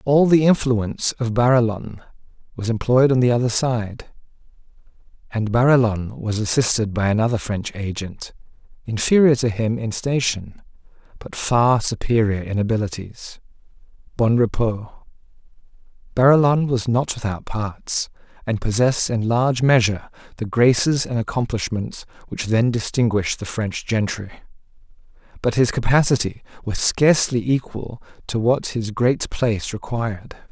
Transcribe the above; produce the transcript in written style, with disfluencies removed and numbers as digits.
All the influence of Barillon was employed on the other side, and Barillon was assisted by another French agent, inferior to him in station, but far superior in abilities, Bonrepaux. Barillon was not without parts, and possessed in large measure the graces and accomplishments which then distinguished the French gentry. But his capacity was scarcely equal to what his great place required.